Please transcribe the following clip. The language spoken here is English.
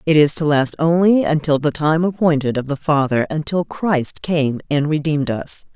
It is to last only until the time appointed of the Father, until Christ came and redeemed us.